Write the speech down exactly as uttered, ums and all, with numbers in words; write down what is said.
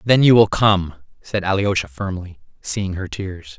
Then you will come, said Alyosha firmly, seeing her tears.